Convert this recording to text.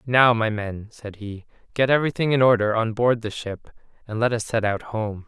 "Now, my men," said he, "get everything in order on board the ship, and let us set out home."